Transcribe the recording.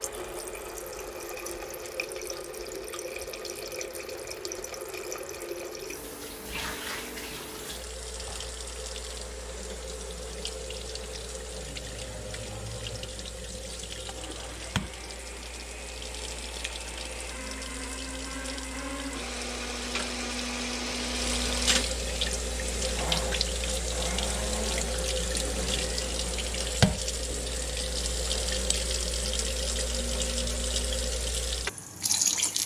(no speech)